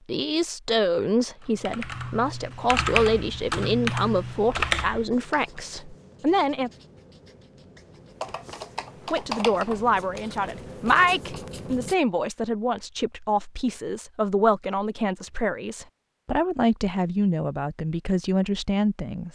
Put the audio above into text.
"These stones," he said, "must have cost your ladyship an income of 40,000 francs. And then went to the door of his library and shouted, "Mike!" in the same voice that had once chipped off pieces of the welkin on the Kansas prairies. "But I would like to have you know about them because you understand things.